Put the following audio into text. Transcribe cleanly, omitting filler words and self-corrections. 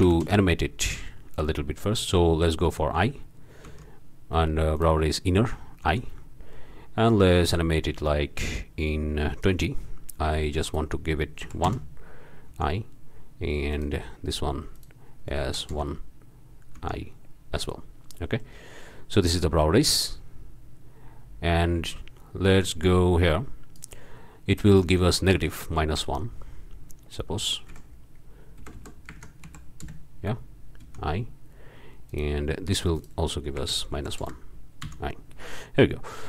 to animate it a little bit first. So let's go for eye, and brow race inner eye, and let's animate it like in 20. I just want to give it 1 eye, and this one as 1 eye as well. Okay, so this is the brow race, and let's go here. It will give us negative -1, suppose. Yeah, eye, and this will also give us -1 eye. Here we go.